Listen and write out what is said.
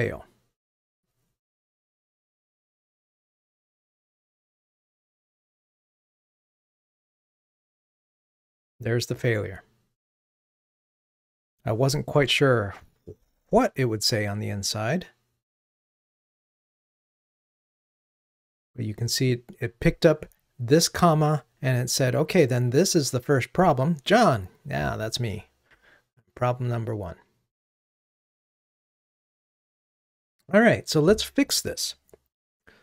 fail. There's the failure. I wasn't quite sure what it would say on the inside, but you can see it picked up this comma and it said, okay, then this is the first problem. John, yeah, that's me. Problem number 1. All right, so let's fix this.